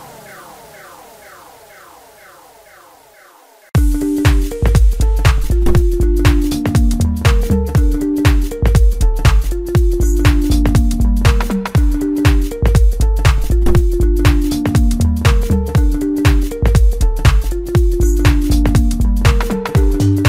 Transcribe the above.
(no speech)